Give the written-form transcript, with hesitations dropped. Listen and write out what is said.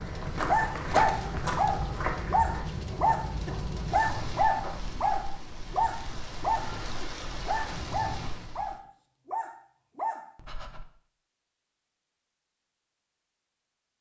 (no speech)